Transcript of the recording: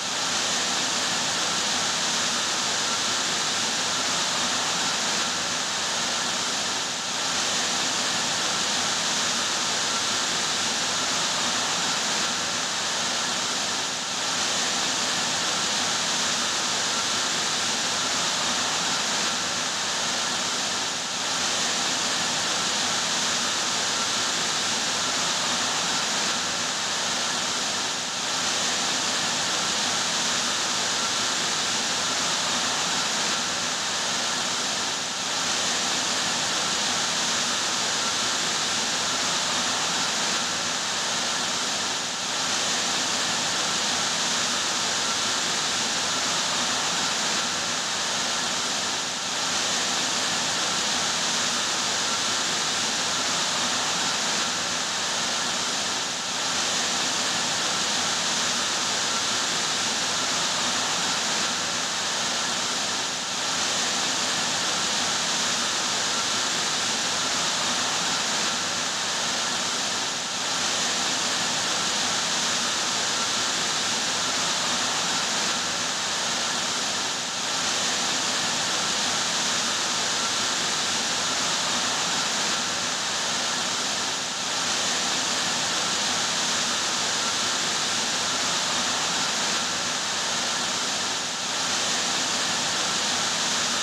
(no speech)